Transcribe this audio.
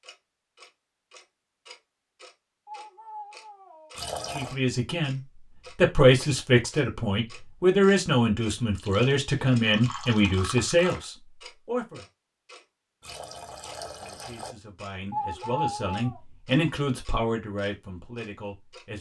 Is again, the price is fixed at a point where there is no inducement for others to come in and reduce his sales, or for cases of buying as well as selling, and includes power derived from political as